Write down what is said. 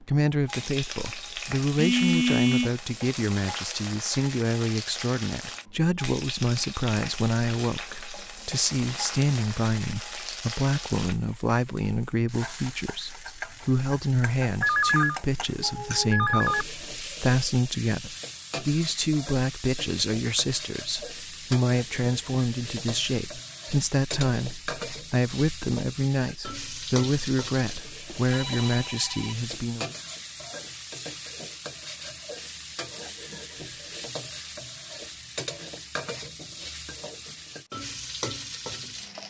Commander of the Faithful, the relation which I am about to give your Majesty is singularly extraordinary. Judge what was my surprise when I awoke, to see, standing by me, a black woman of lively and agreeable features, who held in her hand 2 bitches of the same colour, fastened together. These 2 black bitches are your sisters, whom I have transformed into this shape. Since that time I have whipped them every night, though with regret, whereof your Majesty has been aware.